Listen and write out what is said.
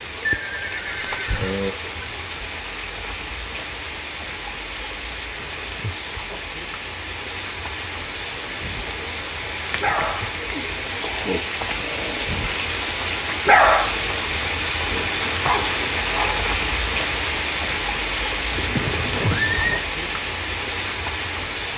(no speech)